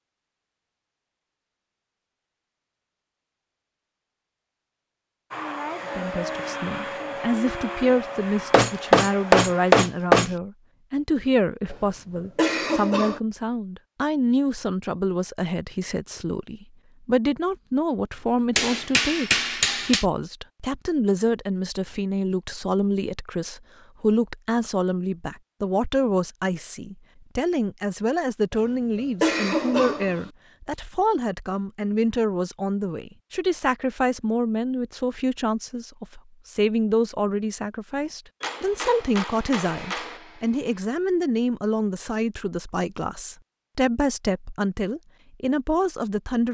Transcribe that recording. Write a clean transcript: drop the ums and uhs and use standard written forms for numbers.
Tempest of snow, as if to pierce the mist which narrowed the horizon around her, and to hear, if possible, some welcome sound. "I knew some trouble was ahead," he said slowly, "but did not know what form it was to take." He paused. Captain Blizzard and Mr. Finney looked solemnly at Chris, who looked as solemnly back. The water was icy, telling, as well as the turning leaves and cooler air, that fall had come and winter was on the way. Should he sacrifice more men with so few chances of saving those already sacrificed? Then something caught his eye, and he examined the name along the side through the spyglass, step by step, until, in a pause of the thunder